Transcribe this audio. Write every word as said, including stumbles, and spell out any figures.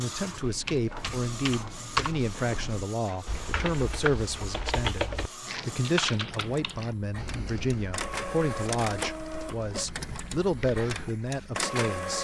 an attempt to escape, or indeed for any infraction of the law, the term of service was extended. The condition of white bondmen in Virginia, according to Lodge, was little better than that of slaves.